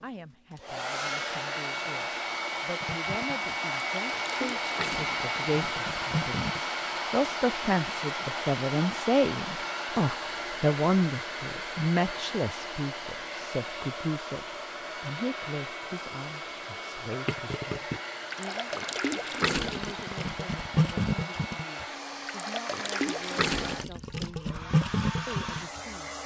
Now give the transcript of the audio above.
I am happy when I can do good. But remedy in justice is the greatest happiness. Falstaff fancied the Severan saying, "Ah, the wonderful, matchless people," said Kutuzov, and he closed his eyes and swayed his head. Evet, Türkiye'de ne demek vatandaş gibi is not like a word in itself saying, hey, I deceive.